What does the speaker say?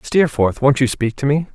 Steerforth, won't you speak to me?